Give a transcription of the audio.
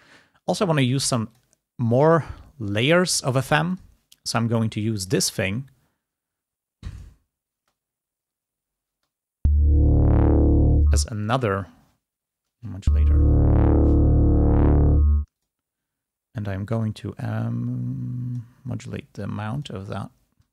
Also, I want to use some more layers of FM. So I'm going to use this thing. As another modulator. And I'm going to modulate the amount of that